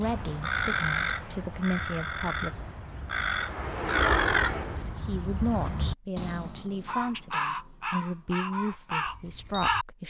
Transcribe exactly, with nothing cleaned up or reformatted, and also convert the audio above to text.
Reddy signalled to the Committee of Public Safety he would not be allowed to leave France again, and would be ruthlessly struck if